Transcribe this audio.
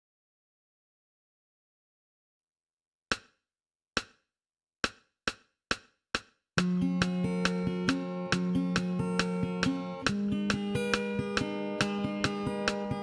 (no speech)